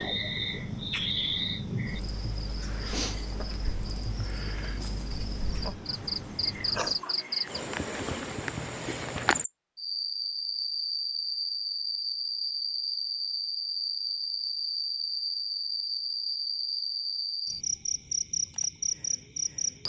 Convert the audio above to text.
(no speech)